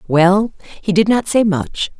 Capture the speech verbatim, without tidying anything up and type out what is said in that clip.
Well, he did not say much,